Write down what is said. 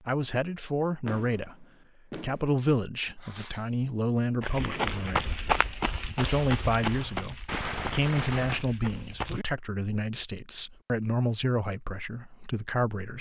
I was headed for Nareda, capital village of the tiny lowland republic of Nareda, which only 5 years ago came into national being as a protectorate of the United States. We're at normal zero height pressure to the carburetors.